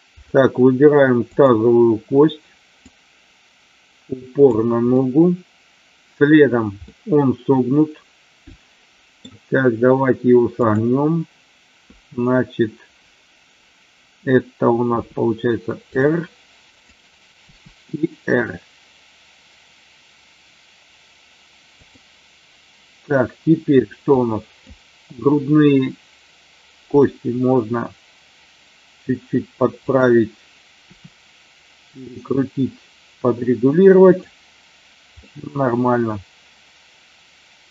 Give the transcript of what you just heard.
Так, выбираем тазовую кость, упор на ногу, следом он согнут. Так, давайте его согнем. Значит, это у нас получается R и R. Так, теперь что у нас? Грудные кости можно чуть-чуть подправить, крутить, подрегулировать. Нормально.